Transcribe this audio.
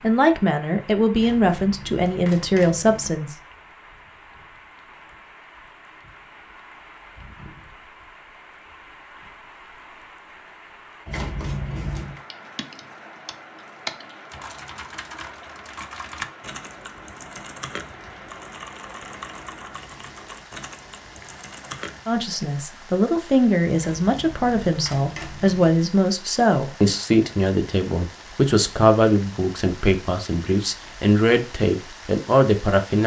In like manner, it will be in reference to any immaterial substance. Consciousness. The little finger is as much a part of himself as what is most so. His seat near the table, which was covered with books and papers and briefs and red tape and all the paraphernalia